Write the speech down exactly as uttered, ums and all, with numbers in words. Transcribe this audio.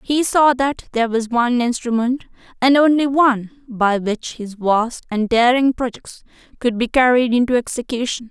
He saw that there was one instrument, and only one, by which his vast and daring projects could be carried into execution.